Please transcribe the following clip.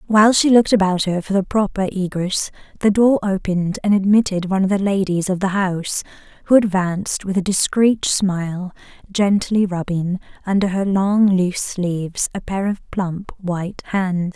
While she looked about her for the proper egress, the door opened and admitted one of the ladies of the house, who advanced with a discreet smile, gently rubbing under her long loose sleeves a pair of plump white hands.